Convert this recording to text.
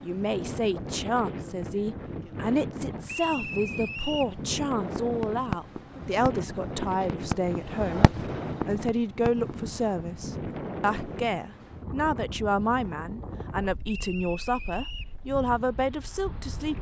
"You may say chance," says he, "and it itself is the poor chance all out." The eldest got tired of staying at home, and said he'd go look for service. "Laquelle, now that you are my man, and have eaten your supper, you'll have a bed of silk to sleep